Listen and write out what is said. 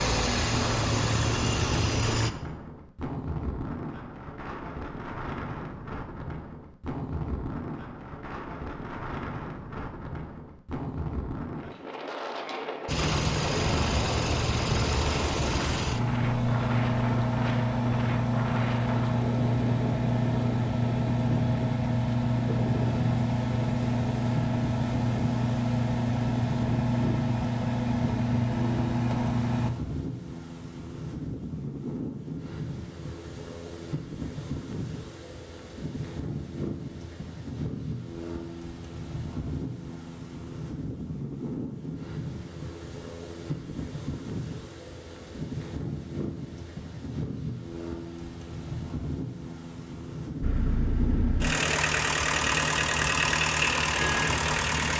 (no speech)